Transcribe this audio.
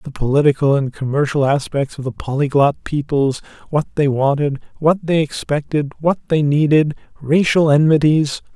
the political and commercial aspects of the polyglot peoples, what they wanted, what they expected, what they needed, racial enmities.